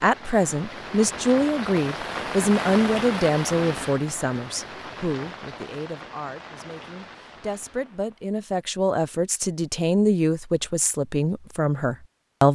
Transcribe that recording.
At present, Miss Julia Greed was an unwedded damsel of 40 summers, who, with the aid of art, was making desperate but ineffectual efforts to detain the youth which was slipping from her.